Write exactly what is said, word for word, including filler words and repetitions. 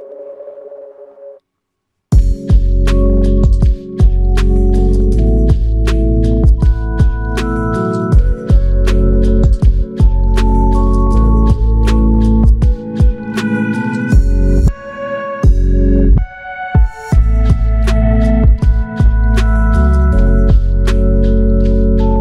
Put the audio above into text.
(no speech)